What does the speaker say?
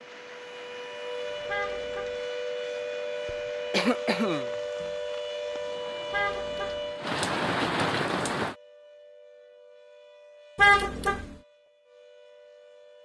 (no speech)